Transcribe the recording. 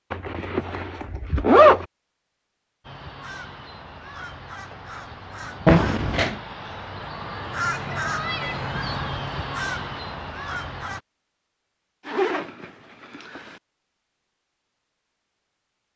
(no speech)